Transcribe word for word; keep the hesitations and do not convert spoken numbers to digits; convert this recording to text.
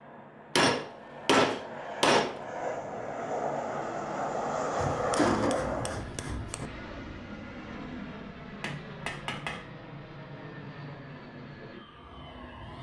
(no speech)